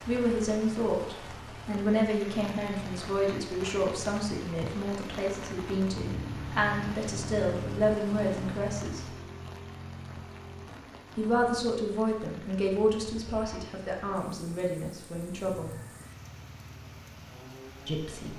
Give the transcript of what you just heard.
We were his own thought, and whenever he came home from his voyages we were sure of some souvenir from all the places he had been to, and, better still, of loving words and caresses. He rather sought to avoid them, and gave orders to his party to have their arms in readiness for any trouble. Gypsy.